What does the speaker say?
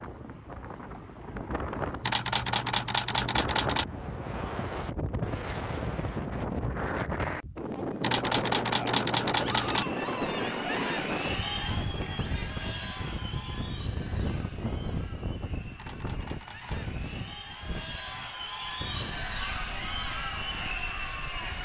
(no speech)